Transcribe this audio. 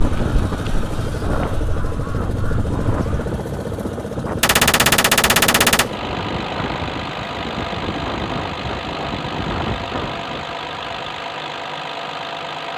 (no speech)